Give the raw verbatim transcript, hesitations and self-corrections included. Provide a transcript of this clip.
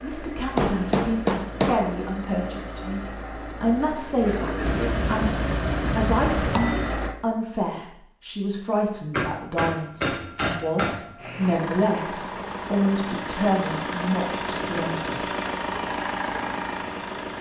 Mister Camperdown has been very uncourteous to me. I must say that, and and I unfair." She was frightened about the diamonds, and was, nevertheless, almost determined not to surrender.